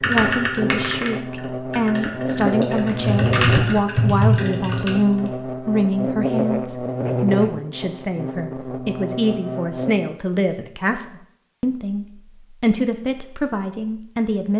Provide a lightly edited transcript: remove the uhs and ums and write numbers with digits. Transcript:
Watching through the street, and, starting from her chair, walked wildly about the room, wringing her hands. No one should say of her, "It was easy for a snail to live in a castle." And to the fit providing and the